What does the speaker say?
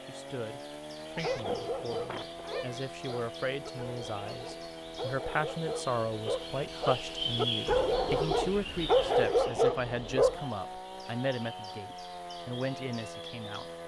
She stood, shrinking before him, as if she were afraid to meet his eyes, but her passionate sorrow was quite hushed and mute. Taking 2 or 3 steps as if I had just come up, I met him at the gate, and went in as he came out.